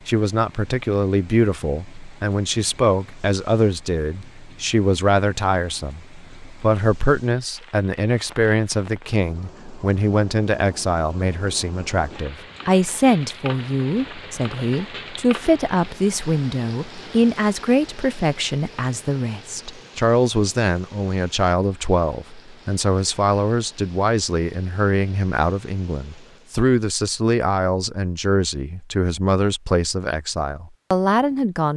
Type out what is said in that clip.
She was not particularly beautiful, and when she spoke, as others did, she was rather tiresome. But her pertness and the inexperience of the king when he went into exile made her seem attractive. "I sent for you," said he, "to fit up this window in as great perfection as the rest." Charles was then only a child of 12, and so his followers did wisely in hurrying him out of England, through the Scilly Isles and Jersey, to his mother's place of exile. Aladdin had gone